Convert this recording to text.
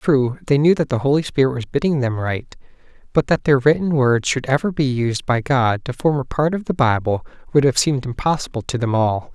True, they knew that the Holy Spirit was bidding them write, but that their written words should ever be used by God to form a part of the Bible would have seemed impossible to them all.